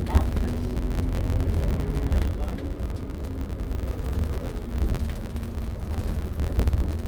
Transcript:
(no speech)